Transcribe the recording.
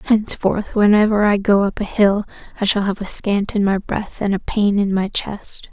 Henceforth, whenever I go up a hill, I shall have a scant in my breath and a pain in my chest.